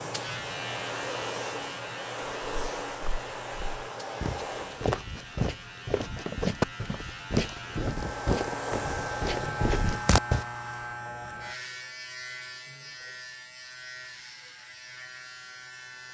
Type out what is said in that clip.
(no speech)